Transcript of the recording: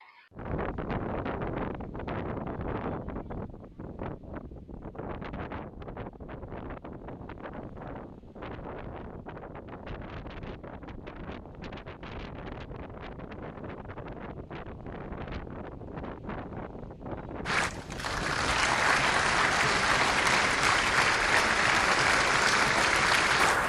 (no speech)